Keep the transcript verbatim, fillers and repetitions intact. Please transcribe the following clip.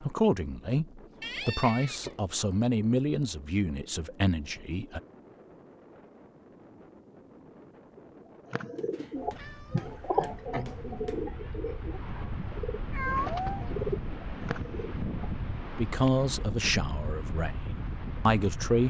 Accordingly, the price of so many millions of units of energy because of a shower of rain. Tiger tree